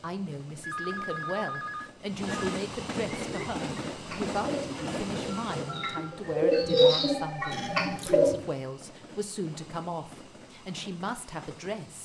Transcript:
I know Mrs. Lincoln well, and you shall make a dress for her, provided you finish mine in time to wear at dinner on Sunday. Prince of Wales was soon to come off, and she must have a dress.